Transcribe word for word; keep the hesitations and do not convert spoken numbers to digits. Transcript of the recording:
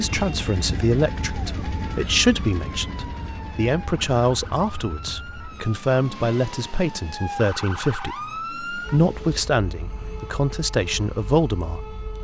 transference of the electorate, it should be mentioned the Emperor Charles afterwards confirmed by letters patent in thirteen fifty, notwithstanding the contestation of Voldemar